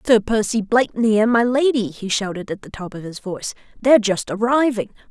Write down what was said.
"Sir Percy Blakeney and my lady," he shouted at the top of his voice. "They're just arriving.